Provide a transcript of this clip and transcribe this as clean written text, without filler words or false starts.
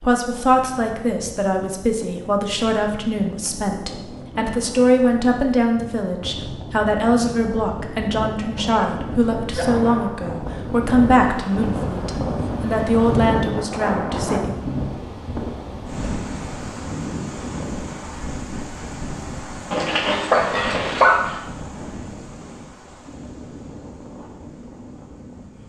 'Twas with thoughts like this that I was busy while the short afternoon was spent, and the story went up and down the village, how that Elzevir Block and John Trenchard, who left so long ago, were come back to Moonfleet, and that the old lander was drowned saving.